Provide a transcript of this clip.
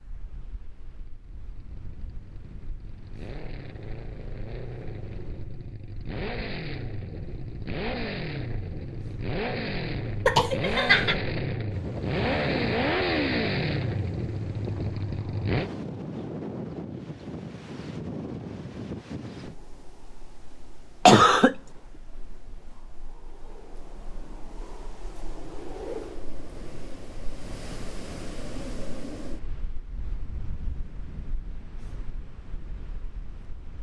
(no speech)